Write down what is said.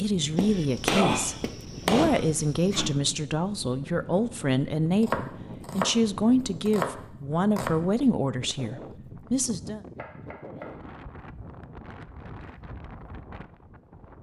It is really a case. Laura is engaged to Mr. Dalzell, your old friend and neighbor, and she is going to give one of her wedding orders here. Mrs. Dunn.